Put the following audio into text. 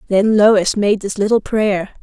Then Lois made this little prayer.